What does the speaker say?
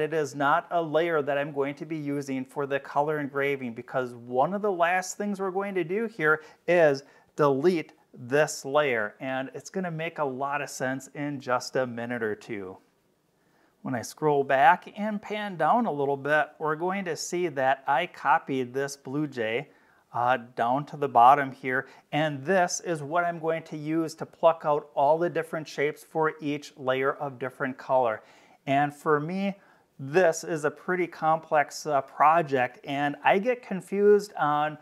It is not a layer that I'm going to be using for the color engraving, because one of the last things we're going to do here is delete this layer, and it's going to make a lot of sense in just a minute or two. When I scroll back and pan down a little bit, we're going to see that I copied this Blue Jay down to the bottom here, and this is what I'm going to use to pluck out all the different shapes for each layer of different color. And for me, this is a pretty complex project, and I get confused on